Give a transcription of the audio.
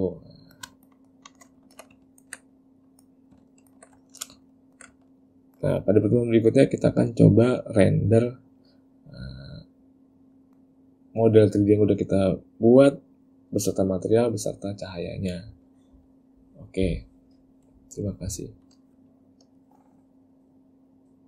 Nah, pada pertemuan berikutnya kita akan coba render model 3D yang udah kita buat beserta material, beserta cahayanya. Oke, terima kasih.